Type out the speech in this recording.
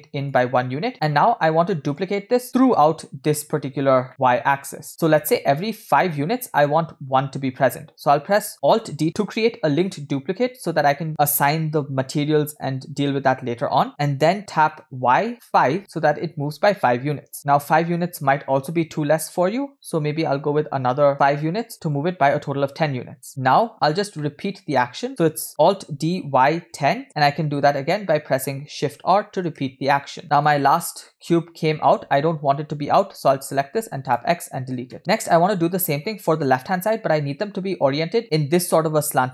in by 1 unit. And now I want to duplicate this throughout this particular y-axis. So let's say every 5 units, I want 1 to be present. So I'll press Alt-D to create a linked duplicate so that I can assign the materials and deal with that later on. And then tap Y5 so that it moves by 5 units. Now 5 units might also be too less for you. So maybe I'll go with another 5 units to move it by a total of 10 units. Now I'll just repeat the action. So it's Alt-D Y10, and I can do that again by pressing Shift-R to repeat the action. Now my last cube came out. I don't want it to be out, so I'll select this and tap X and delete it. Next, I want to do the same thing for the left hand side, but I need them to be oriented in this sort of a slanted